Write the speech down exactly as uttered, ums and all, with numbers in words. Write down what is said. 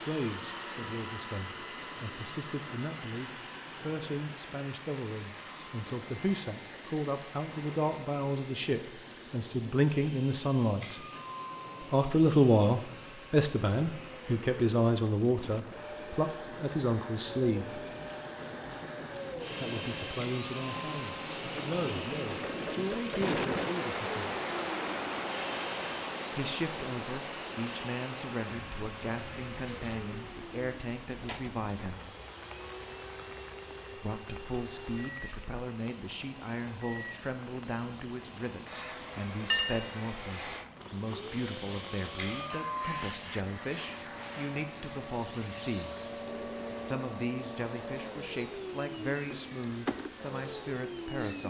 "Graves," said Lord Wisbeach, and persisted in that belief, cursing Spanish devilry, until Cahusac crawled up out of the dark bowels of the ship and stood blinking in the sunlight. After a little while, Esteban, who kept his eyes on the water, plucked at his uncle's sleeve. "That would be to play into their hands. No, no, we'll wait here till Caesar set out." His shift over, each man surrendered to a gasping companion the air tank that would revive him. Brought to full speed, the propeller made the sheet iron hull tremble down to its rivets, and we sped northward, the most beautiful of their breed, the compass jellyfish, unique to the Falkland Seas. Some of these jellyfish were shaped like very smooth, semi-spheric parasols.